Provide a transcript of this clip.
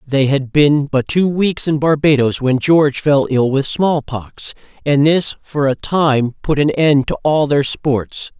They had been but 2 weeks in Barbados when George fell ill with smallpox, and this, for a time, put an end to all their sports.